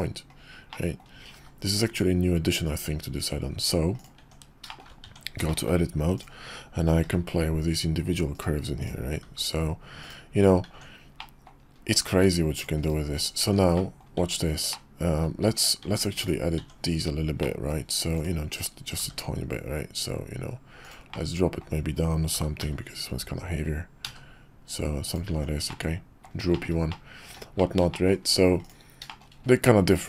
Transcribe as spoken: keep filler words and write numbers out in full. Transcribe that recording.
point. Okay, this is actually a new addition, I think, to decide on. So go to edit mode, and I can play with these individual curves in here, right? So, you know, it's crazy what you can do with this. So now, watch this. Um, let's let's actually edit these a little bit, right? So, you know, just just a tiny bit, right? So, you know, let's drop it maybe down or something, because this one's kind of heavier. So something like this, okay? Droopy one, whatnot, right? So they're kind of different.